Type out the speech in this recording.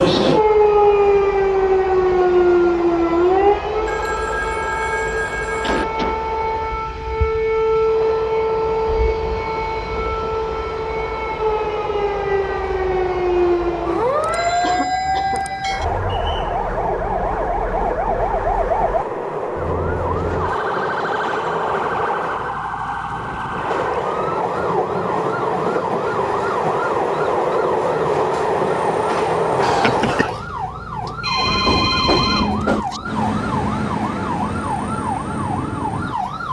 (no speech)